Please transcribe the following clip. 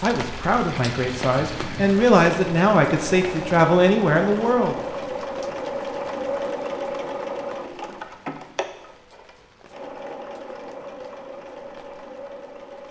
I was proud of my great size and realized that now I could safely travel anywhere in the world.